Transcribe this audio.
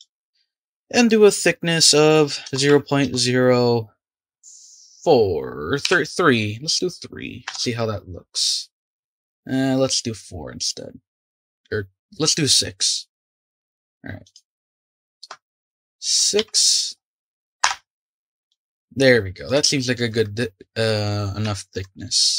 and do a thickness of 0.04, 3. Let's do 3. See how that looks. Let's do 4 instead. Or let's do 6. Alright. 6. There we go. That seems like a good enough thickness.